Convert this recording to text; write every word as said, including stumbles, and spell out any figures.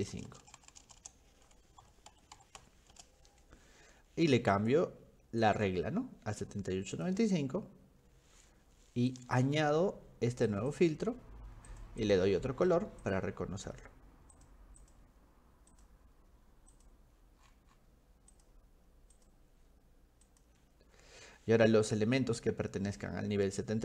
cinco. Y le cambio la regla, ¿no? A setenta y ocho noventa y cinco. Y añado este nuevo filtro. Y le doy otro color para reconocerlo. Y ahora los elementos que pertenezcan al nivel setenta